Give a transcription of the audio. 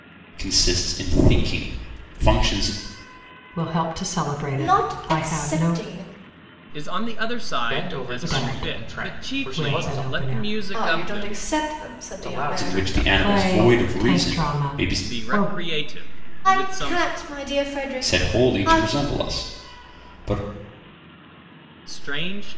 consists in thinking. Functions will help to celebrate it. Not accepting. Is on the other side as a bit, but chiefly let the music up. You don't accept them, said the young man. To which the animal is void of reason, may be recreative. I can't, my dear Frederick. Said wholly to resemble us. But strange